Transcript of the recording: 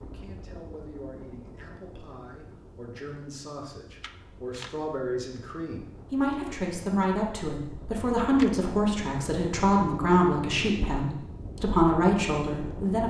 You can't tell whether you are eating apple pie or German sausage or strawberries and cream. He might have traced them right up to it, but for the hundreds of horse tracks that had trodden the ground like a sheep pen, upon the right shoulder, then